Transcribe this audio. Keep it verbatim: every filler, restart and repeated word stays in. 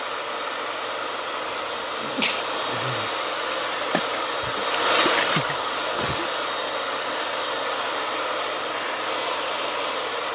(no speech)